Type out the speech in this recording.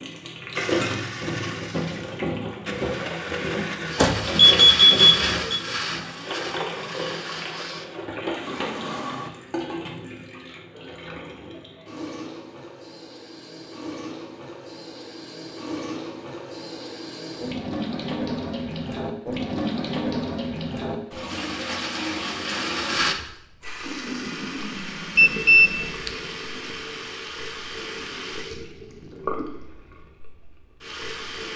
(no speech)